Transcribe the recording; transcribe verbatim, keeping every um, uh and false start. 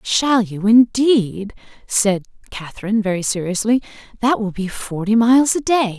"Shall you, indeed?" said Catherine very seriously. "That will be forty miles a day."